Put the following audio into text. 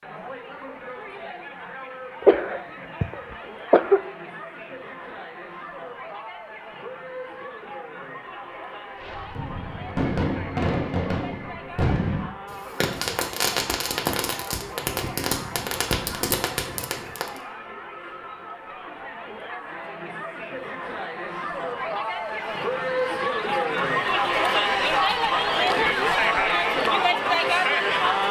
(no speech)